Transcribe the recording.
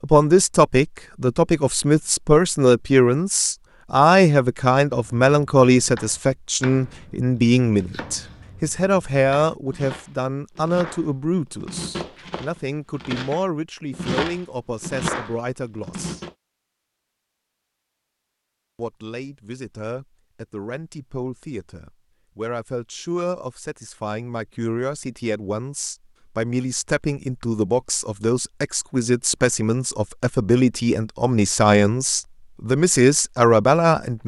Upon this topic, the topic of Smith's personal appearance, I have a kind of melancholy satisfaction in being mint. His head of hair would have done honor to a Brutus. Nothing could be more richly flowing or possess a brighter gloss. What late visitor at the Rantipole Theatre, where I felt sure of satisfying my curiosity at once by merely stepping into the box of those exquisite specimens of affability and omniscience, the Misses Arabella and